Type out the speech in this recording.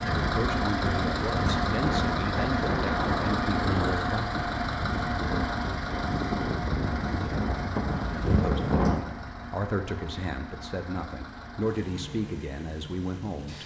Unfortunately, the was eventually then brought down and people moved back. Arthur took his hand but said nothing, nor did he speak again as we went home.